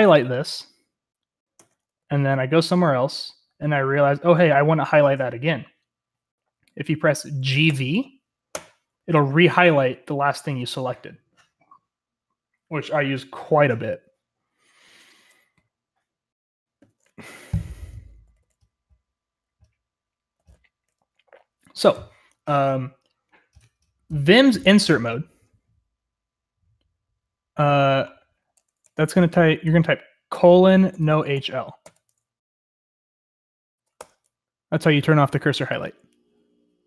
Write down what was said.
highlight this, and then I go somewhere else, and I realize, oh, hey, I want to highlight that again. If you press GV, it'll re-highlight the last thing you selected, which I use quite a bit. So, Vim's insert mode. That's going to type. You're going to type :no HL. That's how you turn off the cursor highlight.